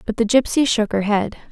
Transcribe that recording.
But the gypsy shook her head.